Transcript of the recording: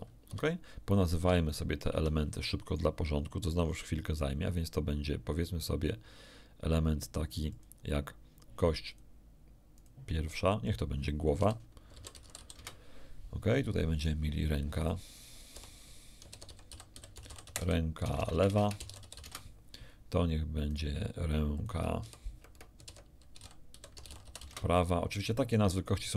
Okay? Ponazywajmy sobie te elementy szybko dla porządku, to znowuż chwilkę zajmie, a więc to będzie, powiedzmy sobie, element taki jak kość pierwsza, niech to będzie głowa. Ok, tutaj będziemy mieli ręka lewa, to niech będzie ręka prawa. Oczywiście takie nazwy kości są